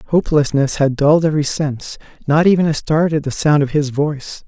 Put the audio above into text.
Hopelessness had dulled every sense. Not even a star did the sound of his voice.